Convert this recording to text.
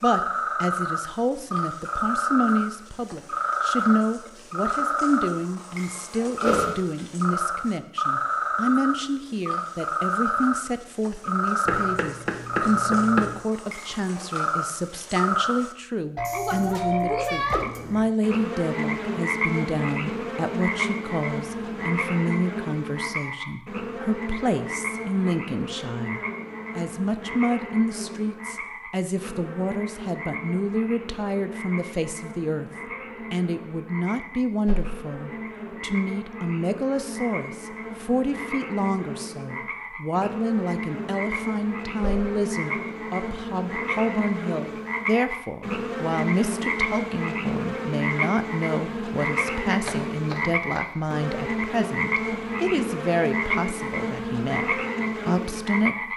But as it is wholesome that the parsimonious public should know what has been doing and still is doing in this connection, I mention here that everything set forth in these pages concerning the Court of Chancery is substantially true and within the truth. My Lady Dedlock has been down at what she calls, in familiar conversation, her place in Lincolnshire. As much mud in the streets as if the waters had but newly retired from the face of the earth, and it would not be wonderful to meet a megalosaurus 40 feet long or so, waddling like an elephantine lizard up Holborn Hill. Therefore, while Mr. Tulkinghorn may not know what is passing in the Dedlock mind at present, it is very possible that he may. Obstinate,